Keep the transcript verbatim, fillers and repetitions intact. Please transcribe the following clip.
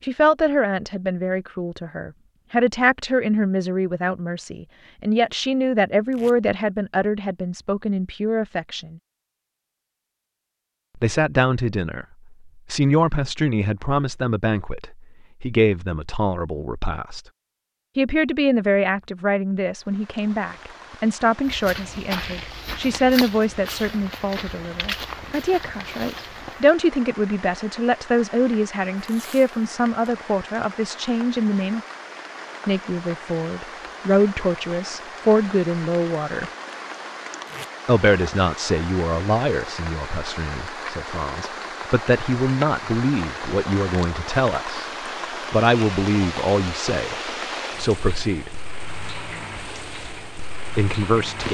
She felt that her aunt had been very cruel to her, had attacked her in her misery without mercy, and yet she knew that every word that had been uttered had been spoken in pure affection. They sat down to dinner. Signor Pastrini had promised them a banquet. He gave them a tolerable repast. He appeared to be in the very act of writing this when he came back, and stopping short as he entered, she said in a voice that certainly faltered a little, "My dear Cartwright, don't you think it would be better to let those odious Harringtons hear from some other quarter of this change in the name of Snake River Ford, road tortuous, ford good in low water?" "Albert does not say you are a liar, Signor Pastrini," said Franz, "but that he will not believe what you are going to tell us. But I will believe all you say, so proceed." In converse to